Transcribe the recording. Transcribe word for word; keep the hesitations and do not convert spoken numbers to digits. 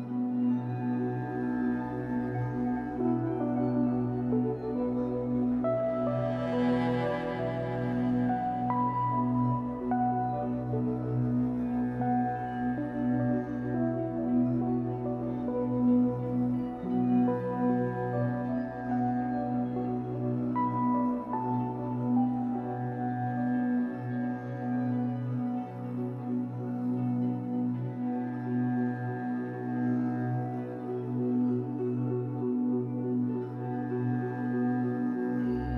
(no speech)